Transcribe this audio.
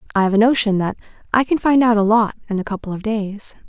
I have a notion that I can find out a lot in a couple of days.